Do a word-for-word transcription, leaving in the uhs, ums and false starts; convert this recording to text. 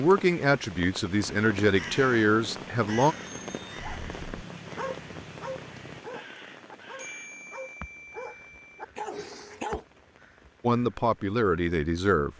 Working attributes of these energetic terriers have long won the popularity they deserve.